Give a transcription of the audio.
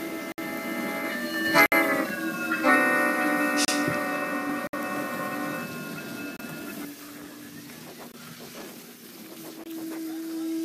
(no speech)